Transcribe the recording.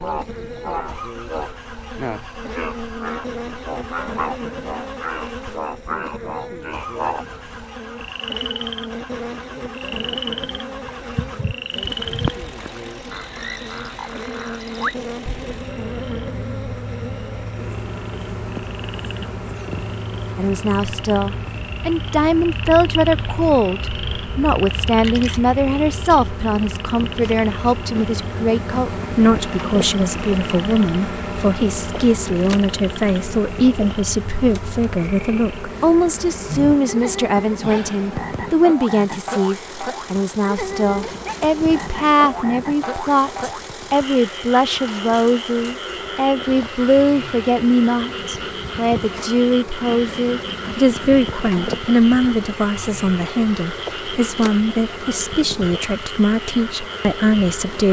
Ah, It was now still, and Diamond felt rather cold, notwithstanding his mother had herself put on his comforter and helped him with his greatcoat. Not because she was a beautiful woman, for he scarcely honoured her face or even her superb figure with a look. Almost as soon as Mr. Evans went in, the wind began to cease, and it was now still. Every path and every plot, every blush of roses, every blue forget-me-not, where the dew reposes. It is very quaint, and among the devices on the handle is one that especially attracted my attention. I only subdued